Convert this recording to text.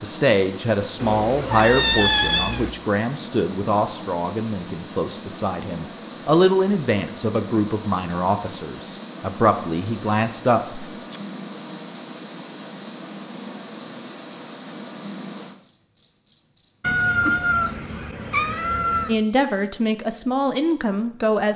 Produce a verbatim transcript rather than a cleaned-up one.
The stage had a small, higher portion on which Graham stood with Ostrog and Lincoln close beside him, a little in advance of a group of minor officers. Abruptly, he glanced up. Endeavor to make a small income go as